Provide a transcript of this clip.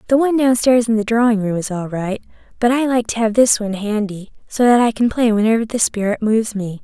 The one downstairs in the drawing room is all right, but I like to have this one handy so that I can play whenever the spirit moves me.